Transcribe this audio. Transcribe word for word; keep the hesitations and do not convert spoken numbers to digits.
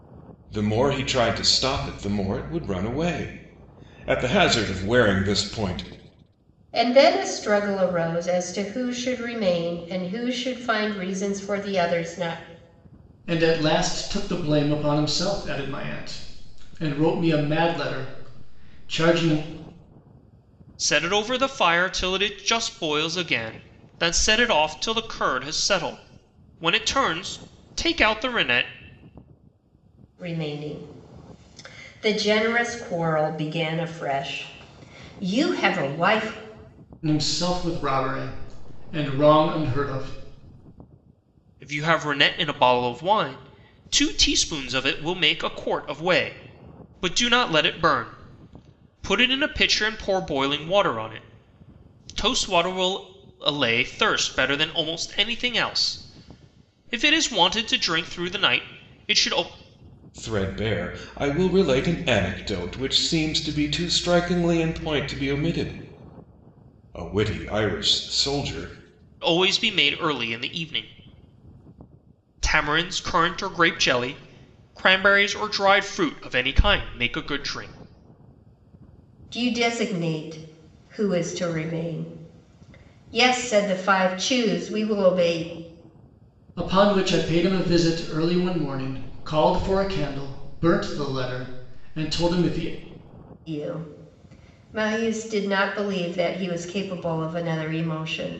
The more he tried to stop it, the more it would run away, at the hazard of wearing this point. And then a struggle arose as to who should remain and who should find reasons for the others not. And at last took the blame upon himself, added my aunt, and wrote me a mad letter, charging... Set it over the fire till it just boils again, then set it off till the curd has settled. When it turns, take out the rennet remaining. The generous quarrel began afresh. You have a wife... himself with robbery, and wrong unheard of. If you have rennet in a bottle of wine, two teaspoons of it will make a quart of whey, but do not let it burn. Put it in a pitcher and pour boiling water on it. Toast water will allay thirst better than almost anything else. If it is wanted to drink through the night, it should open... Threadbare, I will relate an anecdote which seems to be too strikingly in point to be omitted. A witty Irish soldier... always be made early in the evening. Tamarinds, currant or grape jelly, cranberries or dried fruit of any kind make a good drink. Do you designate who is to remain? Yes, said the five, choose, we will obey. Upon which I paid him a visit early one morning, called for a candle, burnt the letter, and told him if he... You. Marius did not believe that he was capable of another emotion.